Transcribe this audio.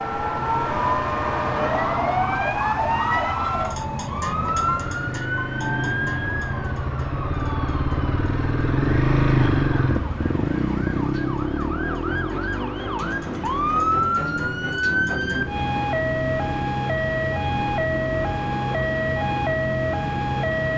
(no speech)